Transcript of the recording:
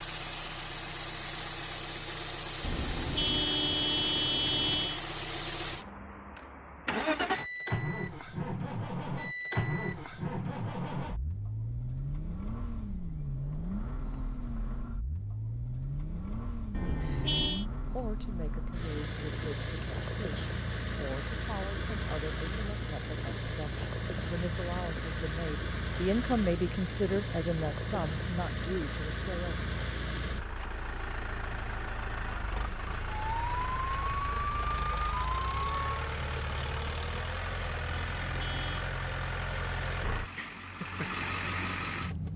or to make a canoe with which to catch fish, or to follow some other indolent method of production. When this allowance has been made, the income may be considered as a net sum not due to the sale.